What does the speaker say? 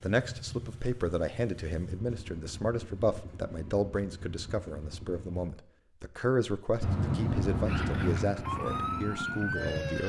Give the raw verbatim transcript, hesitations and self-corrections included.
The next slip of paper that I handed to him administered the smartest rebuff that my dull brains could discover on the spur of the moment. The cur is requested to keep his advice till he is asked for it, dear schoolgirl of the earth.